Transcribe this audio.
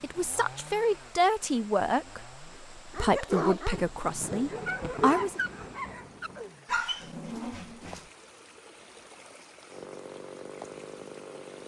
It was such very dirty work, piped the woodpecker crossly.